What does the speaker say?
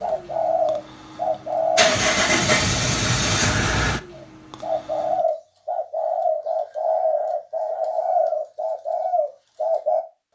(no speech)